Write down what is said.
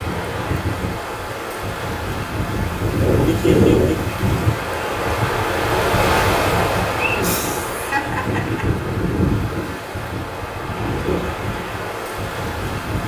(no speech)